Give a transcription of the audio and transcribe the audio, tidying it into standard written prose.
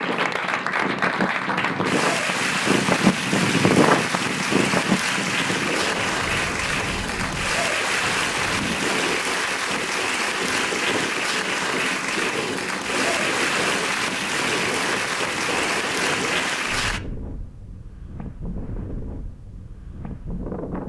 (no speech)